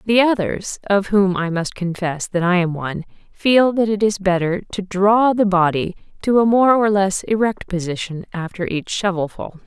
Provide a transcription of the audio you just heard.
The others, of whom I must confess that I am one, feel that it is better to draw the body to a more or less erect position after each shovelful.